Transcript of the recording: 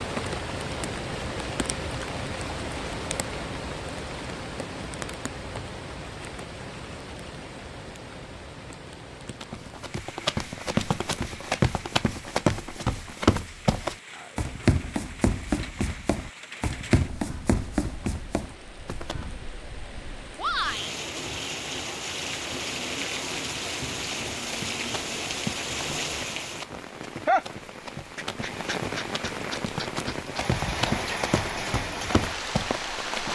(no speech)